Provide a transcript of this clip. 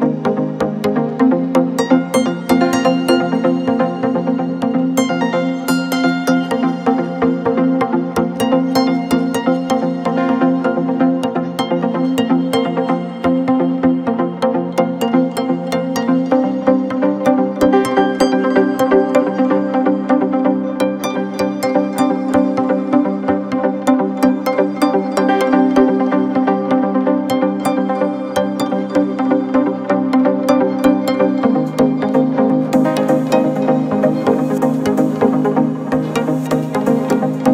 (no speech)